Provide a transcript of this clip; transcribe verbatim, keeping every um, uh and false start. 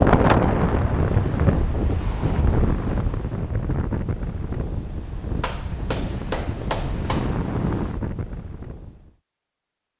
(no speech)